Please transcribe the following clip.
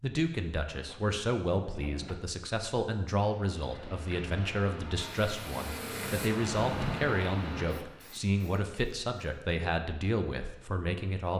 The Duke and Duchess were so well pleased with the successful and droll result of the adventure of the Distressed One that they resolved to carry on the joke, seeing what a fit subject they had to deal with for making it all